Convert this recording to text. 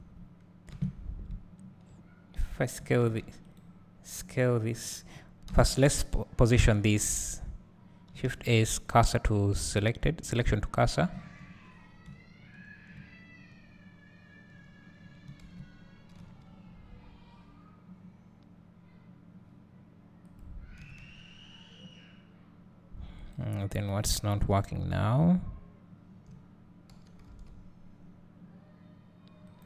If I scale this, first let's position this. Shift A is cursor to selected, selection to cursor. Then what's not working now?